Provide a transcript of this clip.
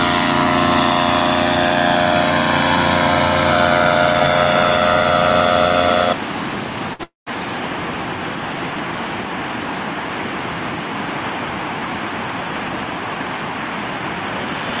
(no speech)